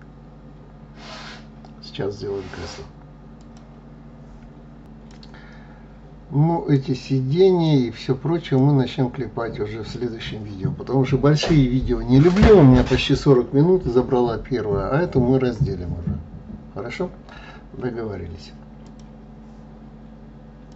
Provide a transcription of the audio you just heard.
Сейчас сделаем кресло. Ну, эти сиденья и все прочее мы начнем клепать уже в следующем видео. Потому что большие видео не люблю. У меня почти 40 минут забрала первая. А эту мы разделим уже. Хорошо? Договорились.